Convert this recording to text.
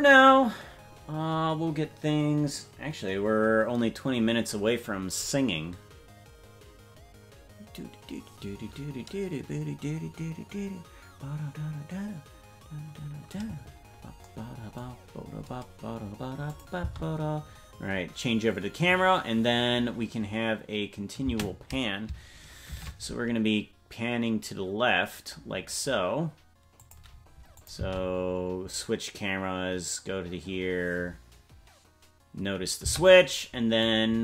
now, we'll get things... Actually, we're only 20 minutes away from singing. Alright, change over to camera, and then we can have a continual pan. So we're going to be panning to the left, like so. So, switch cameras, go to here, notice the switch, and then